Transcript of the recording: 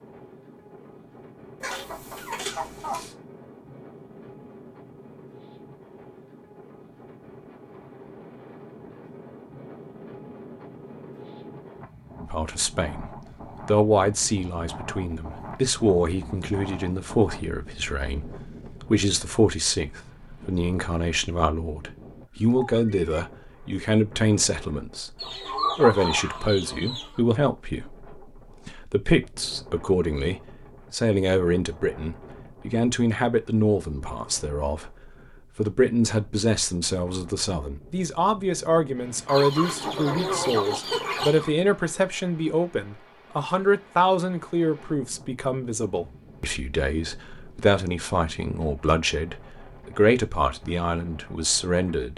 Part of Spain, though a wide sea lies between them. This war he concluded in the 4th year of his reign, which is the 46th from the incarnation of our Lord. You will go thither, you can obtain settlements, or if any should oppose you, we will help you. The Picts, accordingly, sailing over into Britain, began to inhabit the northern parts thereof, for the Britons had possessed themselves of the southern. These obvious arguments are adduced for weak souls, but if the inner perception be open, 100,000 clear proofs become visible. A few days, without any fighting or bloodshed, the greater part of the island was surrendered